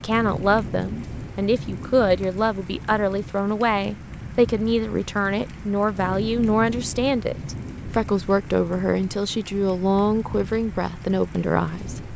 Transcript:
You cannot love them, and if you could, your love would be utterly thrown away. They could neither return it, nor value, nor understand it." Freckles worked over her until she drew a long, quivering breath and opened her eyes.